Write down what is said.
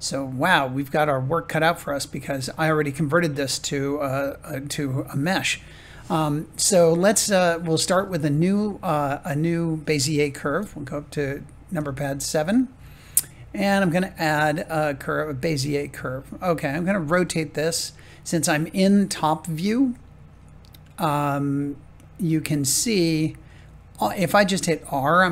So wow, we've got our work cut out for us because I already converted this to a mesh. So we'll start with a new Bezier curve. We'll go up to number pad 7, and I'm going to add a Bezier curve. Okay, I'm going to rotate this. Since I'm in top view, you can see if I just hit R,